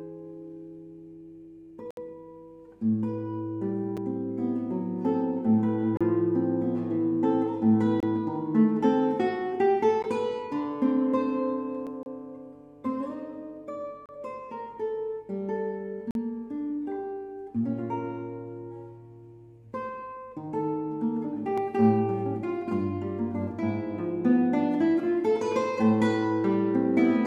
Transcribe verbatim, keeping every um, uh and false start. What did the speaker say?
(no speech)